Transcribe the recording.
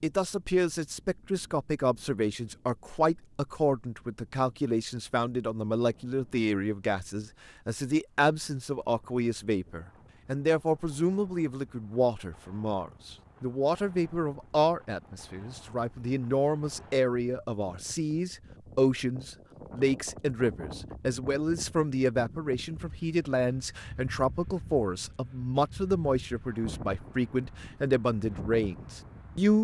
It thus appears that spectroscopic observations are quite accordant with the calculations founded on the molecular theory of gases as to the absence of aqueous vapor, and therefore presumably of liquid water from Mars. The water vapor of our atmosphere is derived from the enormous area of our seas, oceans, lakes and rivers, as well as from the evaporation from heated lands and tropical forests of much of the moisture produced by frequent and abundant rains. You